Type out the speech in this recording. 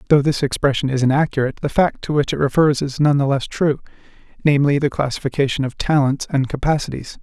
Though this expression is inaccurate, the fact to which it refers is nonetheless true, namely the classification of talents and capacities.